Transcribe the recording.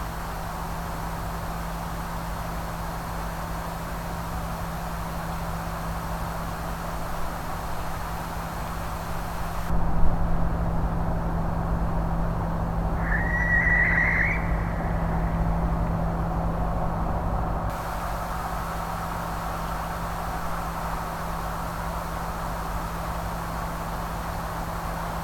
(no speech)